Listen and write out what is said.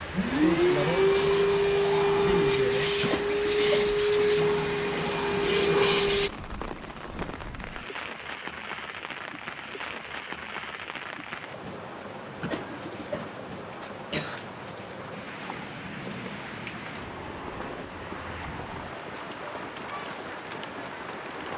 (no speech)